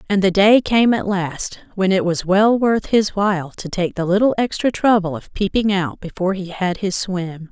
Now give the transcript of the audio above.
And the day came at last when it was well worth his while to take the little extra trouble of peeping out before he had his swim.